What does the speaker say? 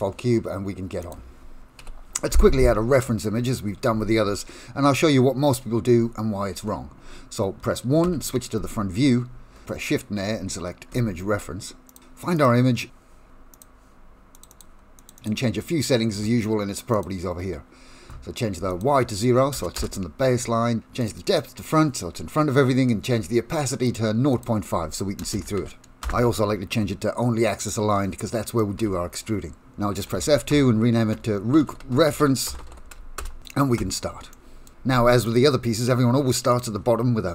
file cube, and we can get on. Let's quickly add a reference image as we've done with the others, and I'll show you what most people do and why it's wrong. So press 1, switch to the front view, press Shift and A and select image reference. Find our image and change a few settings as usual in its properties over here. So change the Y to 0 so it sits on the baseline, change the depth to front so it's in front of everything, and change the opacity to 0.5 so we can see through it. I also like to change it to only axis aligned because that's where we do our extruding. Now just press F2 and rename it to Rook Reference, and we can start. Now, as with the other pieces, everyone always starts at the bottom with a